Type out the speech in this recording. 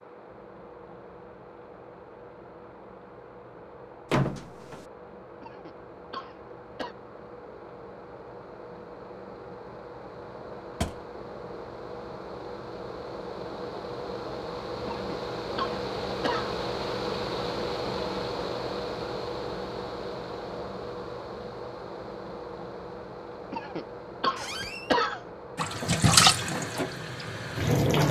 (no speech)